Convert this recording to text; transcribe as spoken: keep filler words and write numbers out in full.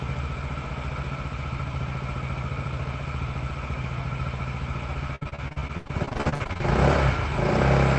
(no speech)